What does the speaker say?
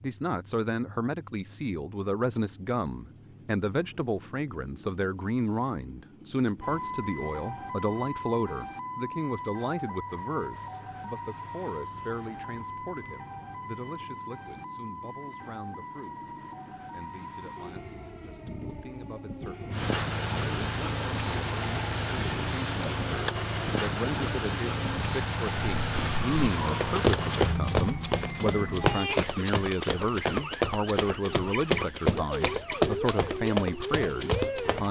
These nuts are then hermetically sealed with a resinous gum, and the vegetable fragrance of their green rind soon imparts to the oil a delightful odor. The king was delighted with the verse, but the chorus fairly transported him. The delicious liquid soon bubbles round the fruit, and leaves it at last just floating above its surface. That renders it a dish fit for kings, meaning the purpose of this custom, whether it was practiced merely as a diversion, or whether it was a religious exercise, a sort of family prayers,